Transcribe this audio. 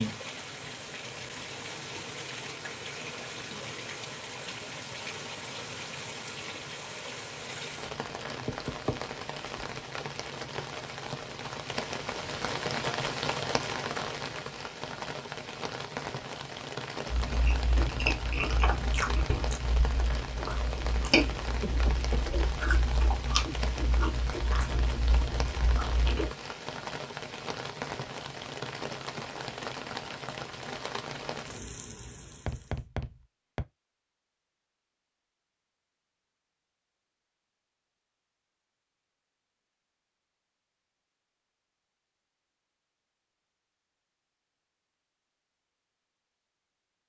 (no speech)